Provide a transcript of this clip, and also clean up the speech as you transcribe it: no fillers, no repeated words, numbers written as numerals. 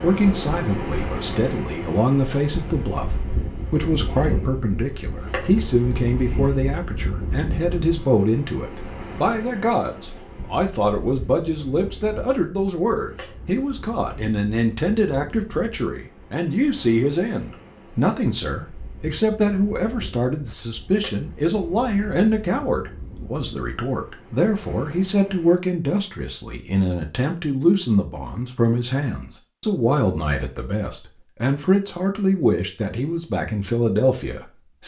working silently but steadily along the face of the bluff, which was quite perpendicular. He soon came before the aperture, and headed his boat into it. By the gods! I thought it was Budge's lips that uttered those words. He was caught in an intended act of treachery, and you see his end." "Nothing, sir, except that whoever started the suspicion is a liar and a coward," was the retort. Therefore he set to work industriously in an attempt to loosen the bonds from his hands. It was a wild night at the best, and Fritz heartily wished that he was back in Philadelphia.